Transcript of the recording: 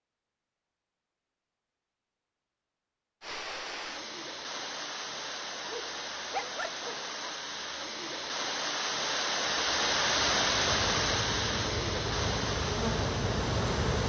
(no speech)